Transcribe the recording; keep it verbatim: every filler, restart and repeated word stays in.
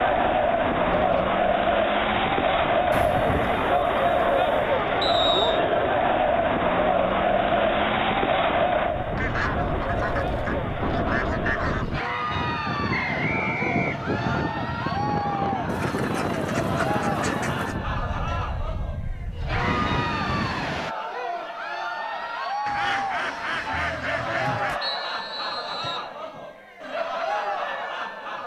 (no speech)